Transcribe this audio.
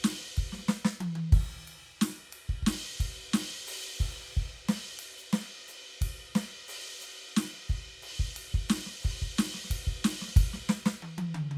(no speech)